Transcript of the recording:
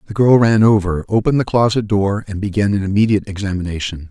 The girl ran over, opened the closet door, and began an immediate examination.